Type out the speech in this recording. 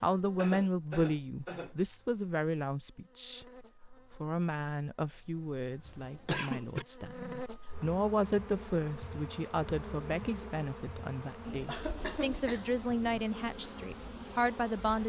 how the women will bully you. This was a very loud speech. For a man, a few words like my Lord Stanley. Nor was it the first which he uttered for Becky's benefit on that day. Thinks of a drizzling night in Hatch Street, hard by the bonded